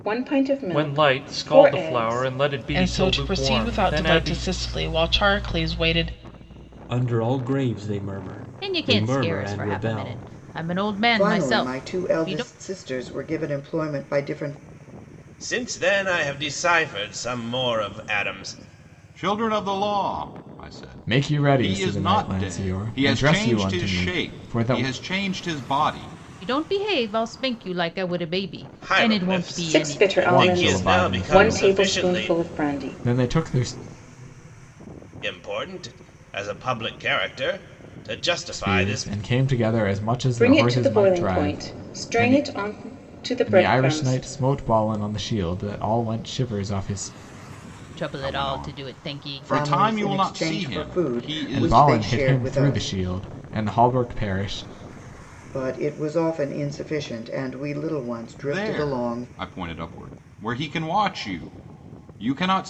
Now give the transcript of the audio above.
1 pint of milk. When light, scald the flour and let it be till lukewarm. And so to proceed without delay to Sicily, while Charicles waited. Under all graves they murmur. And you can't scare us for half a minute. I'm an old man myself. My 2 eldest sisters were given employment by different... Since then I have deciphered some more of Adam's. Children of the law, I said. Make you ready, he is not dead. He has changed his shape. He has changed his body. If you don't behave, I'll spank you like I would a baby. And it won't be 6 bitter almonds. 1 tablespoonful of brandy. Then they took their... Important, as a public character, to justify this... And came together as much as the horses might drive. Bring it to the boiling point. Strain it on to the breadcrumbs. The Irish knight smote Balin on the shield, that all went shivers off his... Trouble it all to do it, thank ye. For a time you will not see him. And Balin hit him through the shield, and the hauberk perished. But it was often insufficient, and we little ones drifted along. I pointed upward, where he can watch you. You cannot